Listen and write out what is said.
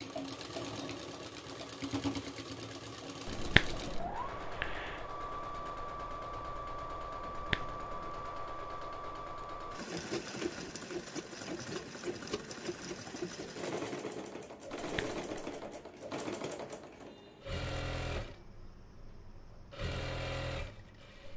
(no speech)